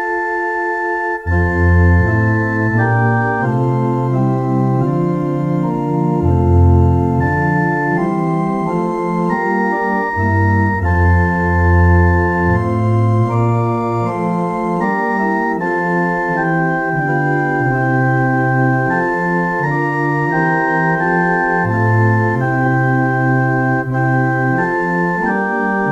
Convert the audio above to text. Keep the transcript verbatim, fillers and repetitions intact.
(no speech)